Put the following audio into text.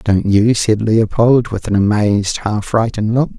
Don't you? Said Leopold with an amazed, half-frightened look.